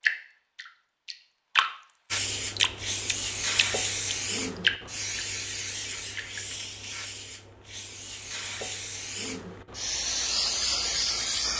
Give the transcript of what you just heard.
(no speech)